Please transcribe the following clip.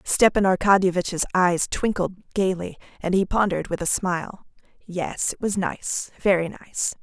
Stepan Arkadyevitch's eyes twinkled gaily, and he pondered with a smile. Yes, it was nice, very nice.